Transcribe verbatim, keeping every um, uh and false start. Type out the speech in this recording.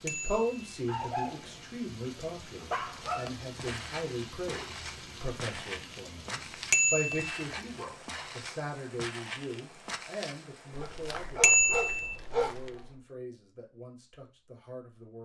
His poems seem to be extremely popular and have been highly praised, Professor informed us, by Victor Hugo, the Saturday Review, and the Commercial Advertiser, all words and phrases that once touched the heart of the world.